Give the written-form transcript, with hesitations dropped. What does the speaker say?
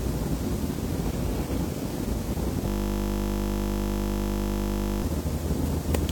(no speech)